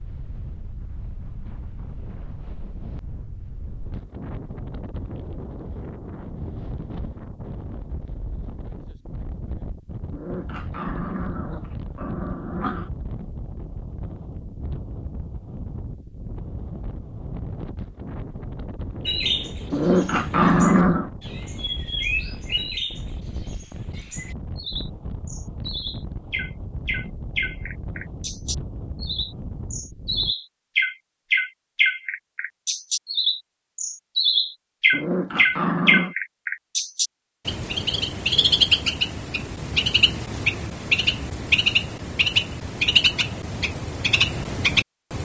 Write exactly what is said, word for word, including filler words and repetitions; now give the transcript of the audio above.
(no speech)